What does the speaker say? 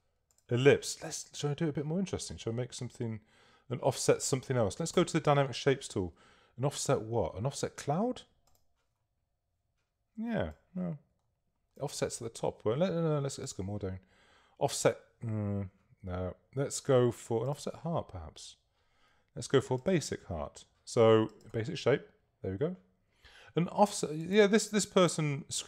ellipse. Shall I do it a bit more interesting? Shall I make something, and offset something else? Let's go to the dynamic shapes tool. And offset what? An offset cloud? Yeah, no. It offsets at the top. Well, let's go more down. Offset, no. Let's go for an offset heart, perhaps. Let's go for a basic heart. So, basic shape. There we go. An offset, yeah, this person